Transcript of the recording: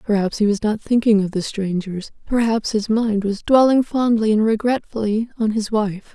Perhaps he was not thinking of the strangers. Perhaps his mind was dwelling fondly and regretfully on his wife.